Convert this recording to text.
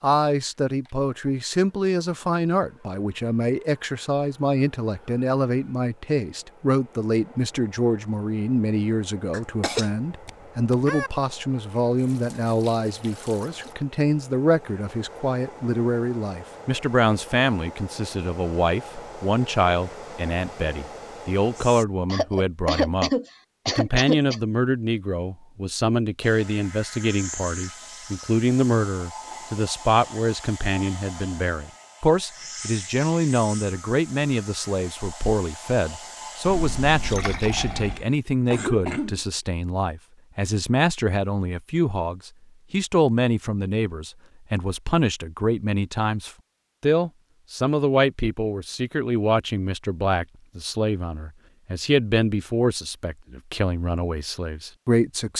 I study poetry simply as a fine art by which I may exercise my intellect and elevate my taste, wrote the late Mr. George Maureen many years ago to a friend, and the little posthumous volume that now lies before us contains the record of his quiet literary life. Mr. Brown's family consisted of a wife, one child, and Aunt Betty, the old colored woman who had brought him up. The companion of the murdered Negro was summoned to carry the investigating party, including the murderer, to the spot where his companion had been buried. Of course, it is generally known that a great many of the slaves were poorly fed, so it was natural that they should take anything they could to sustain life. As his master had only a few hogs, he stole many from the neighbors and was punished a great many times. Still, some of the white people were secretly watching Mr. Black, the slave owner, as he had been before suspected of killing runaway slaves. Great success.